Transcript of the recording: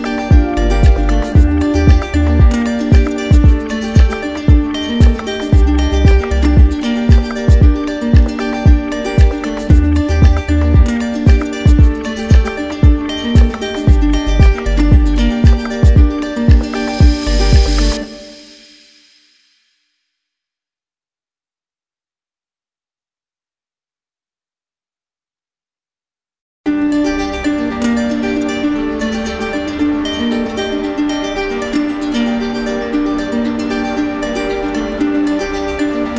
(no speech)